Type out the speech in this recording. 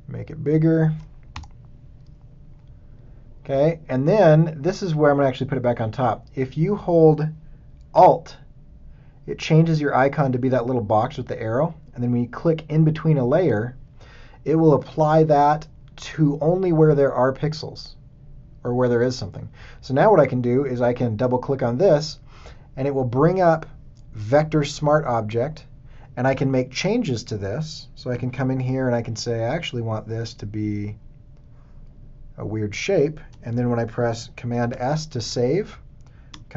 Make it bigger. Okay, and then this is where I'm going to actually put it back on top. If you hold Alt, it changes your icon to be that little box with the arrow, and then when you click in between a layer, it will apply that to only where there are pixels, or where there is something. So now what I can do is I can double click on this, and it will bring up Vector Smart Object, and I can make changes to this. So I can come in here and I can say I actually want this to be a weird shape, and then when I press Command S to save,